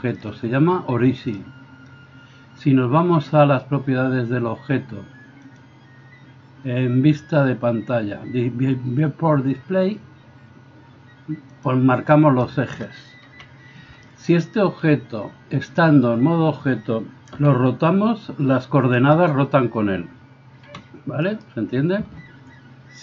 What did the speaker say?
objeto, se llama Orisi. Si nos vamos a las propiedades del objeto en vista de pantalla, Viewport Display, pues marcamos los ejes. Si este objeto, estando en modo objeto, lo rotamos, las coordenadas rotan con él, ¿vale? ¿Se entiende?